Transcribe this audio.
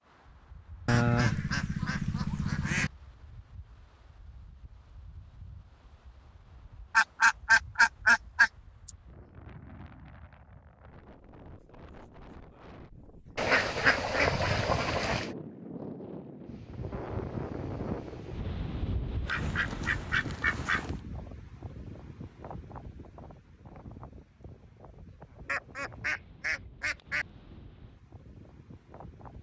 Uh,